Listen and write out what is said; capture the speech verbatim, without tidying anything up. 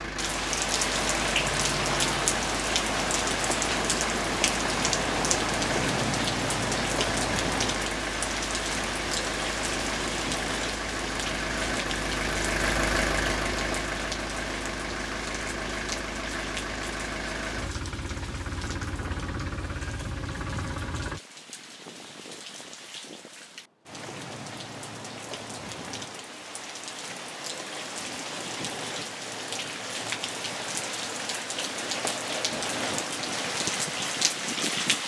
(no speech)